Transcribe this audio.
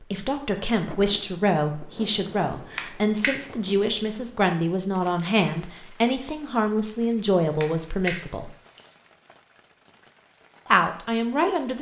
If Dr. Kemp wished to row, he should row; and since the Jewish Mrs. Grundy was not on hand, anything harmlessly enjoyable was permissible. "Out! I am right under the